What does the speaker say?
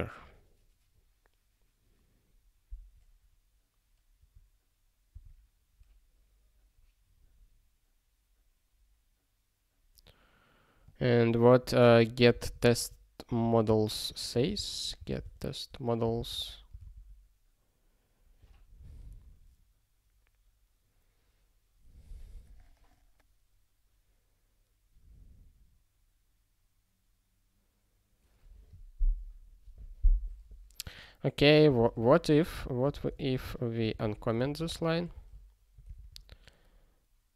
And what get test models says, get test models. Okay, what if we uncomment this line